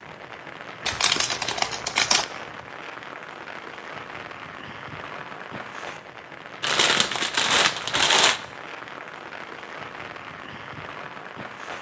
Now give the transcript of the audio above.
(no speech)